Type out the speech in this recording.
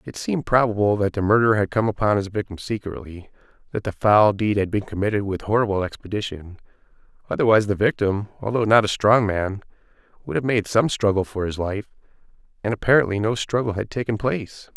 It seemed probable that the murderer had come upon his victim secretly, that the foul deed had been committed with horrible expedition. Otherwise the victim, although not a strong man, would have made some struggle for his life, and apparently no struggle had taken place.